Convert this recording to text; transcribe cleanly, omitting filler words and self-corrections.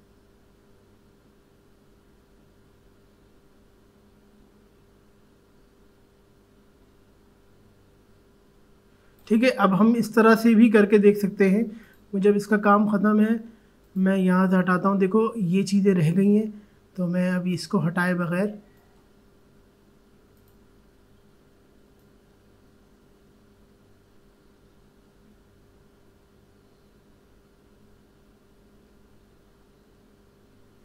ठीक है, अब हम इस तरह से भी करके देख सकते हैं। जब इसका काम ख़त्म है, मैं यहाँ से हटाता हूँ। देखो ये चीज़ें रह गई हैं, तो मैं अभी इसको हटाए बगैर